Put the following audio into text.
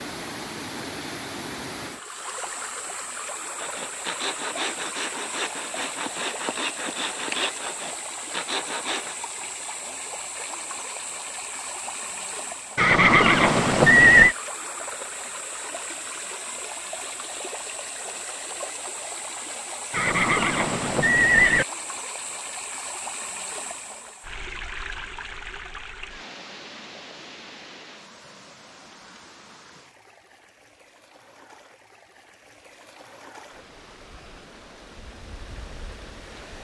(no speech)